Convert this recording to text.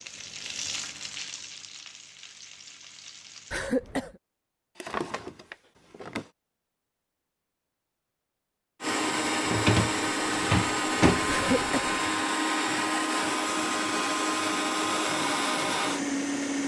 (no speech)